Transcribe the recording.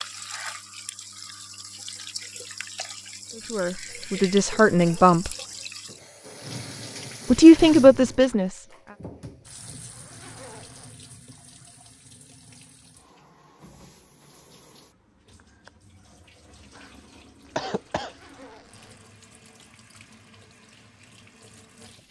Tour with a disheartening bump. What do you think about this business?